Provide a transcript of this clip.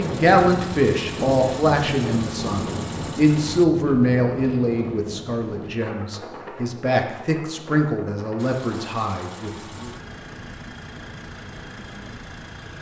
Gallant fish all flashing in the sun, in silver mail inlaid with scarlet gems, his back thick sprinkled as a leopard's hide with blue.